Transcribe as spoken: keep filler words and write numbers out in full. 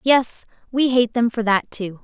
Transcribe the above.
Yes, we hate them for that too.